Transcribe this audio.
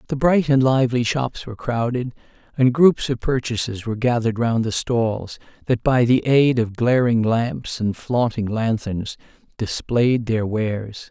The bright and lively shops were crowded, and groups of purchasers were gathered round the stalls that by the aid of glaring lamps and flaunting lanterns displayed their wares.